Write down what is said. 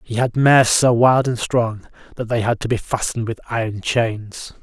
He had mares so wild and strong that they had to be fastened with iron chains.